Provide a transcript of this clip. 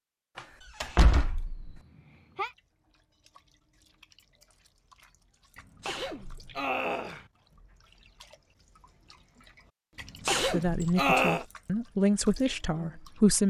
Without initiative, links with Ishtar, who